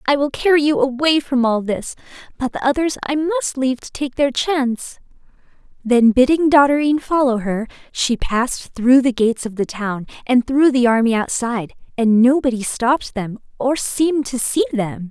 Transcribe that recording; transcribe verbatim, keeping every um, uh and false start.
I will carry you away from all this, but the others I must leave to take their chance." Then bidding Dotterine follow her, she passed through the gates of the town and through the army outside, and nobody stopped them or seemed to see them.